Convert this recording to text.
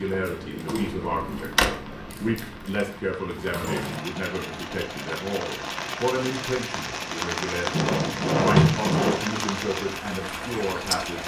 regularity in the piece of architecture with less careful examination would never have detected at all. What an intention irregularity might possible to misinterpret and obscure passage